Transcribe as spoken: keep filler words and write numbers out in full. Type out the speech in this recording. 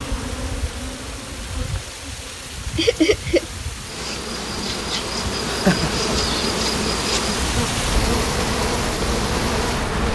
(no speech)